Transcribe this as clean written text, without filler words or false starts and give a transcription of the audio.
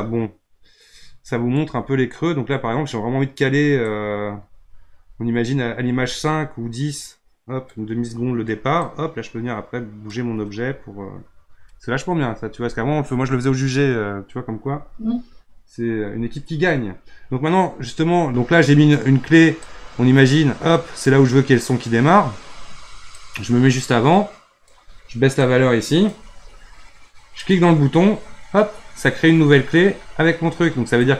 bon, ça vous montre un peu les creux. Donc là, par exemple, j'ai vraiment envie de caler, on imagine à l'image 5 ou 10, hop, une demi-seconde le départ. Hop, là, je peux venir après bouger mon objet pour... C'est vachement bien, ça, tu vois. Parce qu'avant, moi, je le faisais au jugé, tu vois, comme quoi. C'est une équipe qui gagne. Donc maintenant, justement, donc là, j'ai mis une clé, on imagine, hop, c'est là où je veux qu'il y ait le son qui démarre. Je me mets juste avant. Je baisse la valeur ici. Je clique dans le bouton, hop, ça crée une nouvelle clé avec mon truc. Donc ça veut dire